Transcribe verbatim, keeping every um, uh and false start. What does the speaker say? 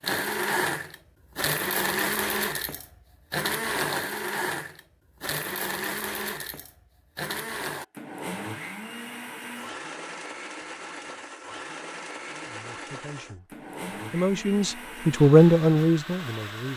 Emotions which will render unreasonable the most reasonable.